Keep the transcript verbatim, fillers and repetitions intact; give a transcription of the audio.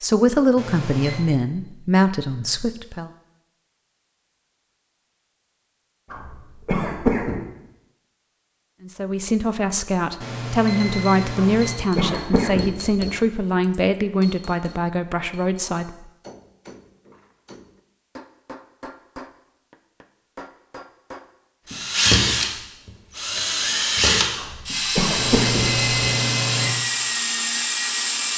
So with a little company of men, mounted on swift pal And so we sent off our scout, telling him to ride to the nearest township and say he'd seen a trooper lying badly wounded by the Bargo Brush roadside.